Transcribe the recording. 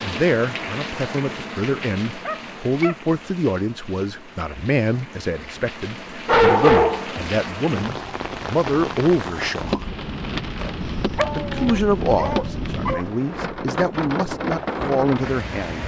And there, on a platform at the further end, holding forth to the audience was not a man, as I had expected, but a woman, and that woman, Mother Overshaw. The conclusion of all, said John Mangles, is that we must not fall into their hands.